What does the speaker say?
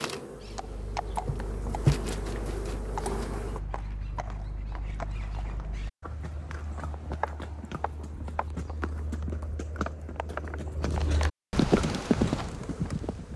(no speech)